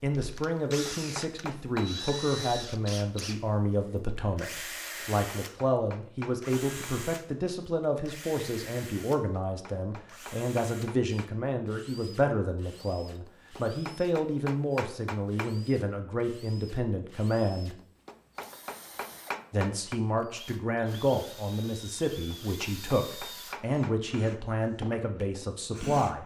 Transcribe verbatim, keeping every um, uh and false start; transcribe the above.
In the spring of eighteen sixty-three, Hooker had command of the Army of the Potomac. Like McClellan, he was able to perfect the discipline of his forces and to organize them, and as a division commander, he was better than McClellan, but he failed even more signally when given a great independent command. Thence he marched to Grand Gulf on the Mississippi, which he took, and which he had planned to make a base of supply.